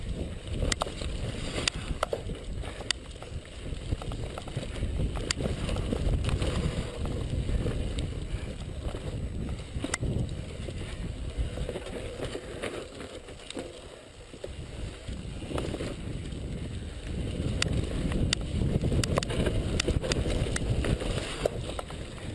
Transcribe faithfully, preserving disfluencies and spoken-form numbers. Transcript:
(no speech)